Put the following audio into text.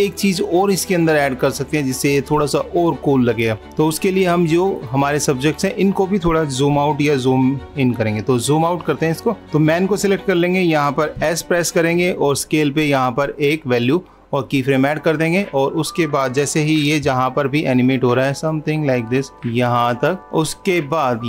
एक चीज़ और इसके अंदर ऐड कर सकते हैं जिससे ये थोड़ा सा और कूल लगेगा। तो उसके लिए हम जो हमारे सब्जेक्ट्स हैं इनको भी थोड़ा जूम आउट या जूम इन करेंगे। तो जूम आउट करते हैं इसको। तो मैन को सिलेक्ट कर लेंगे, यहाँ पर S प्रेस करेंगे और स्केल पे यहाँ पर एक वैल्यू और की फ्रेम ऐड कर देंगे। और उसके बाद जैसे ही ये जहाँ पर भी एनिमेट हो रहा है समथिंग लाइक दिस यहाँ तक, उसके बाद